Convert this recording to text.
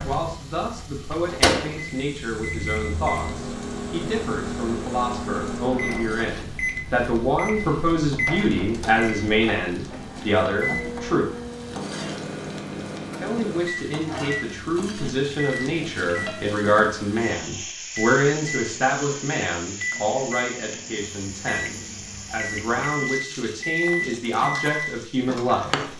Whilst thus the poet animates nature with his own thoughts, he differs from the philosopher only herein, that the one proposes beauty as his main end, the other, truth. I only wish to indicate the true position of nature in regard to man, wherein to establish man all right education tends, as the ground which to attain is the object of human life,